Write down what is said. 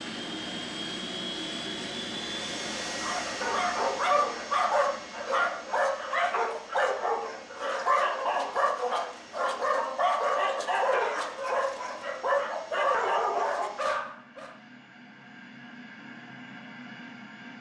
(no speech)